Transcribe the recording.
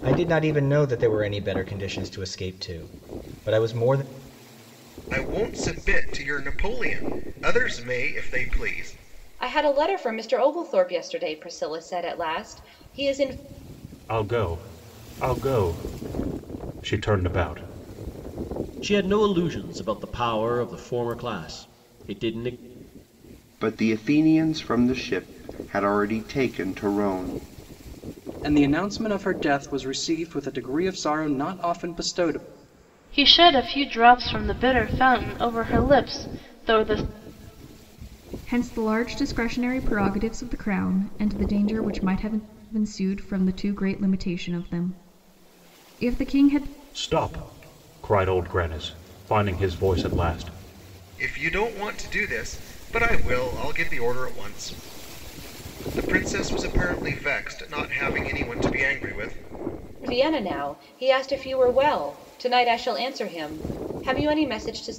I did not even know that there were any better conditions to escape to, but I was more than... I won't submit to your Napoleon. Others may, if they please. I had a letter from Mr. Oglethorpe yesterday, Priscilla said at last. He is in... I'll go. She turned about. She had no illusions about the power of the former class. It didn't... But the Athenians from the ship had already taken Torone. And the announcement of her death was received with a degree of sorrow not often bestowed. He shed a few drops from the bitter fountain over her lips, though the... Hence the large discretionary prerogatives of the crown, and the danger which might have ensued from the too great limitation of them. If the king had... Stop! Cried old Grannis, finding his voice at last. If you don't want to do this, but I will, I'll give the order at once. The princess was apparently vexed at not having anyone to be angry with. Vienna now. He asked if you were well. Tonight I shall answer him. Have you any message to...